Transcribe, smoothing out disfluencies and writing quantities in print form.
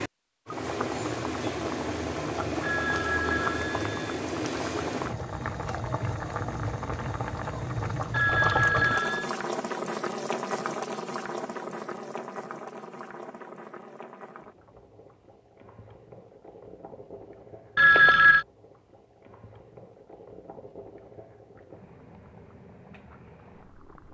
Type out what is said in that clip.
(no speech)